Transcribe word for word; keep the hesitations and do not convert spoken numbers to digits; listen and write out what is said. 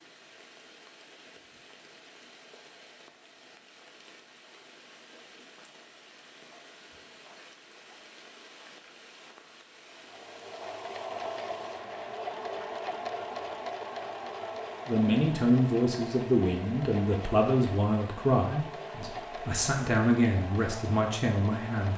The many-toned voices of the wind and the plover's wild cry. I sat down again and rested my chin on my hand.